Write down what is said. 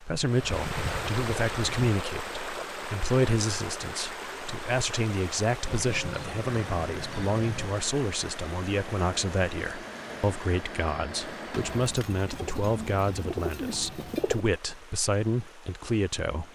Professor Mitchell, to whom the fact was communicated, employed his assistants to ascertain the exact position of the heavenly bodies belonging to our solar system on the equinox of that year. 12 great gods, which must have meant the 12 gods of Atlantis, to wit, Poseidon and Cleito,